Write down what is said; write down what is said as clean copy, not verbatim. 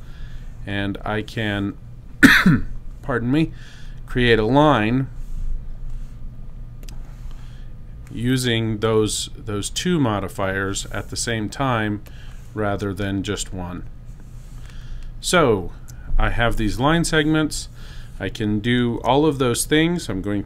and I can pardon me, create a line using those two modifiers at the same time rather than just one. So I have these line segments. I can do all of those things. I'm going